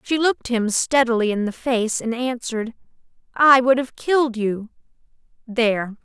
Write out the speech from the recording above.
She looked him steadily in the face and answered, "I would have killed you." "There,